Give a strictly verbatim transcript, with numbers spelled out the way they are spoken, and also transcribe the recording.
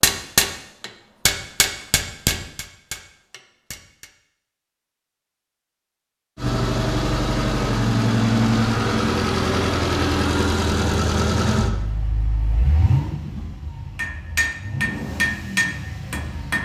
(no speech)